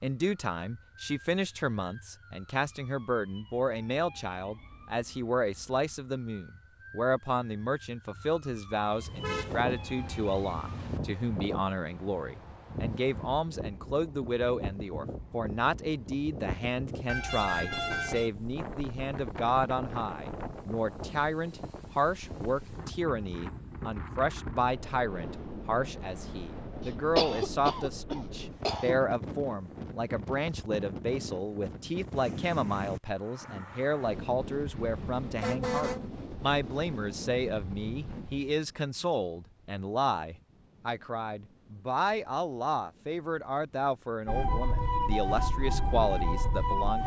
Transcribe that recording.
In due time she finished her months, and casting her burden bore a male child, as he were a slice of the moon. Whereupon the merchant fulfilled his vows in his gratitude to Allah, to whom be honor and glory, and gave alms and clothed the widow and the orphan. For not a deed the hand can try, save 'neath the hand of God on high, nor tyrant harsh work tyranny, uncrushed by tyrant harsh as he. The girl is soft of speech, fair of form, like a branchlet of basil, with teeth like chamomile petals, and hair like halters wherefrom to hang harp. My blamers say of me, he is consoled, and lie. I cried, by Allah, favored art thou for an old woman. The illustrious qualities that belong